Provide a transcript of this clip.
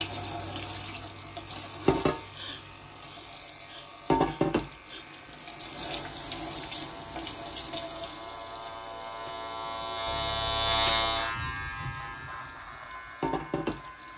(no speech)